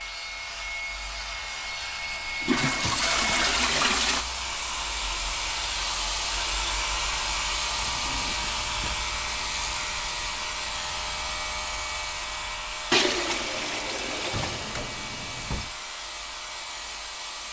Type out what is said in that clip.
(no speech)